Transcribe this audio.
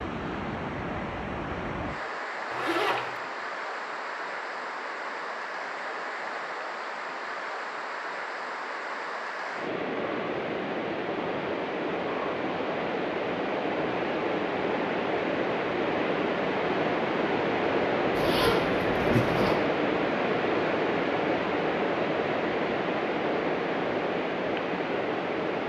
(no speech)